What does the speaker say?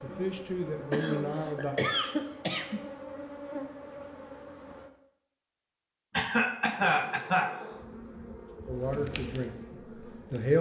It is true that when you lie about the water to drink, the hail